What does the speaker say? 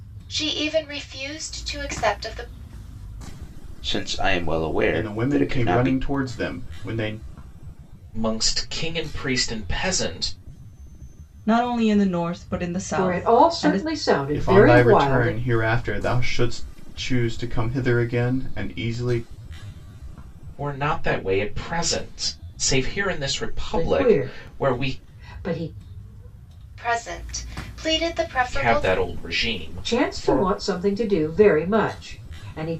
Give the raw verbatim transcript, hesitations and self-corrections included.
She even refused to accept of the... Since I am well aware... And the women came running be... towards them when they... Amongst king and priest and peasant... Not only in the north, but in the south. For it all certainly sounded if very wild. If on thy return hereafter thou shouldst choose to come hither again, and easily... We're not that way at present, save here in this republic, where we... But he... Present, pleaded the preferable... Have that old regime. Chanced to want something to do very much, and he...